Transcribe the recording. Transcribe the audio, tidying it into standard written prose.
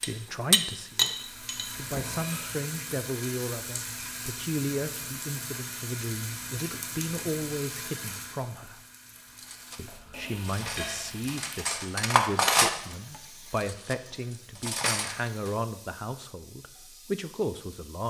Jane tried to see it, but by some strange devilry or other, peculiar to the incidents of a dream, it had been always hidden from her. She might deceive this languid footman by affecting to be some hanger-on of the household, which of course was a lie.